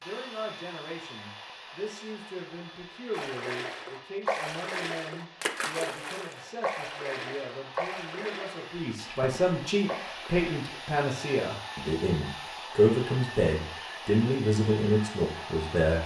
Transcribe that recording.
During our generation, this seems to have been peculiarly the case among the men who have become obsessed with the idea of obtaining universal peace by some cheap patent panacea. The inn, Govicum's bed, dimly visible in its nook, was there,